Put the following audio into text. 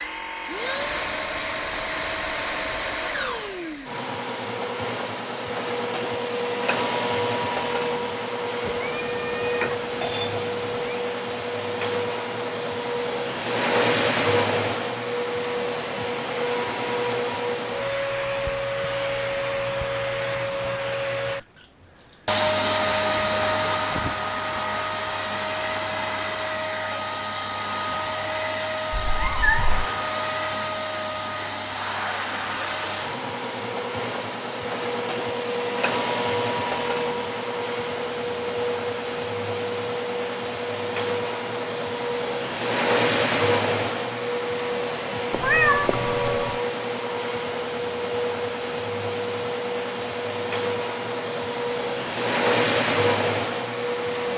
(no speech)